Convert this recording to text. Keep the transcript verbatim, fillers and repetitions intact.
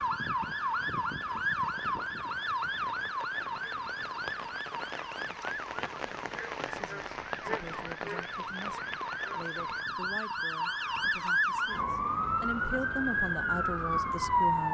labeled the White Girl, to prevent the streets, and impaled them upon the outer walls of the schoolhouse.